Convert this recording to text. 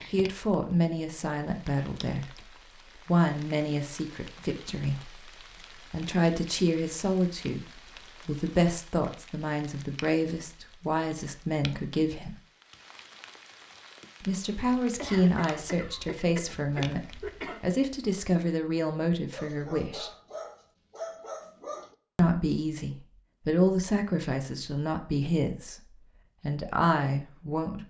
He had fought many a silent battle there, won many a secret victory, and tried to cheer his solitude with the best thoughts the minds of the bravest, wisest men could give him. Mr. Power's keen eye searched her face for a moment, as if to discover the real motive for her wish. "It will not be easy, but all the sacrifices shall not be his, and I won't